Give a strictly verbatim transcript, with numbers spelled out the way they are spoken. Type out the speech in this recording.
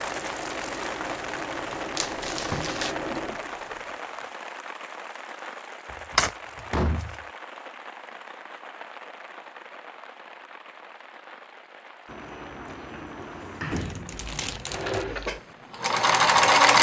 (no speech)